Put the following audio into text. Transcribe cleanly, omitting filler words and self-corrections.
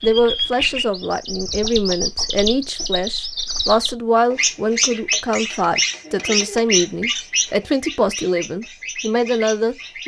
There were flashes of lightning every minute, and each flash lasted while one could count 5. That on the same evening, at 11:20, he made another